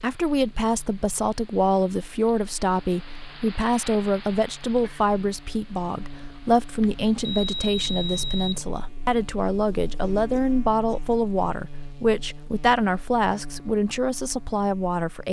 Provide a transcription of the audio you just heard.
After we had passed the basaltic wall of the fjord of Stapi, we passed over a vegetable fibrous peat bog, left from the ancient vegetation of this peninsula. Added to our luggage a leathern bottle full of water, which, with that in our flasks, would ensure us a supply of water for